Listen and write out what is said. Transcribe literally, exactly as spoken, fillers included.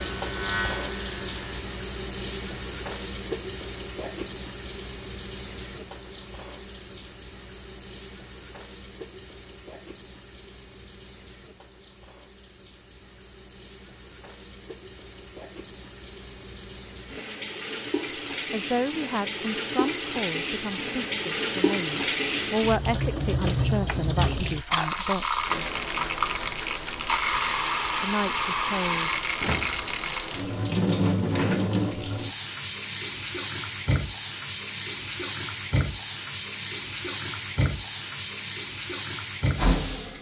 As though he had from some cause become speechless for a moment, or were ethically uncertain about producing that box. The night was cold.